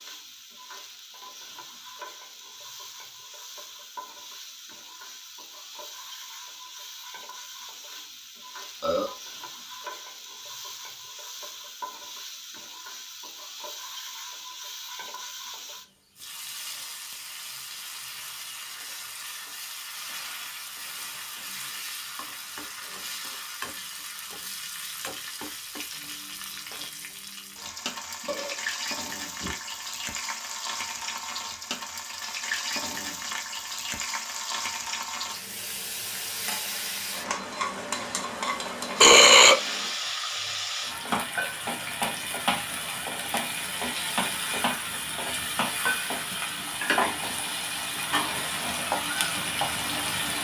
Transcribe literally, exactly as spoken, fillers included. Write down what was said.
Uh.